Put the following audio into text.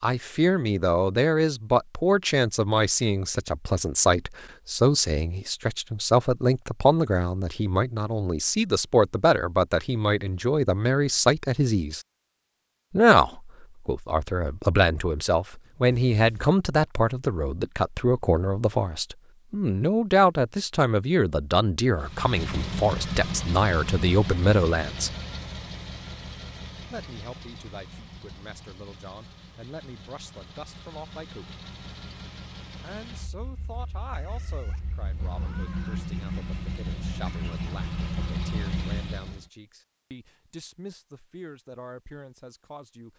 I fear me, though, there is but poor chance of my seeing such a pleasant sight." So saying, he stretched himself at length upon the ground, that he might not only see the sport the better, but that he might enjoy the merry sight at his ease. "Now," quoth Arthur à Bland to himself, when he had come to that part of the road that cut through a corner of the forest, "no doubt at this time of year the dun deer are coming from the forest depths nigher to the open meadow lands. Let me help thee to thy feet, good Master Little John, and let me brush the dust from off thy coat." "And so thought I also," cried Robin Hood, bursting out of the thicket and shouting with laughter till the tears ran down his cheeks. "Dismiss the fears that our appearance has caused you,